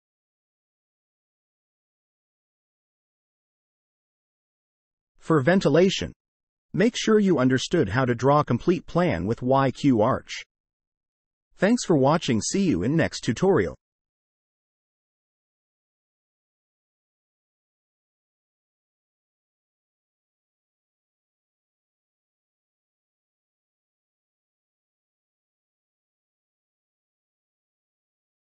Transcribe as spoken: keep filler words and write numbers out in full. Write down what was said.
For ventilation, make sure you understood how to draw a complete plan with Y Q Arch. Thanks for watching. See you in next tutorial.